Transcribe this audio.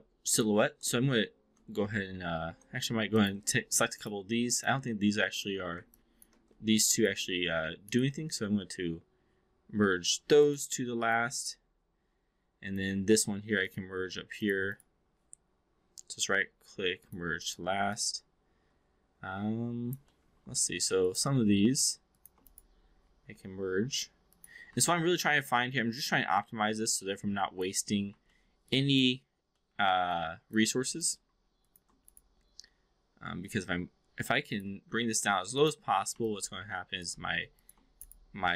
silhouette. So I'm going to go ahead and actually I might go ahead and select a couple of these. I don't think these actually are, these two actually do anything, so I'm going to merge those to the last, and then this one here I can merge up here. So just right click, merge to last. Let's see, so some of these I can merge. And so what I'm really trying to find here, I'm just trying to optimize this so therefore I'm not wasting any resources. Because if I can bring this down as low as possible, what's going to happen is my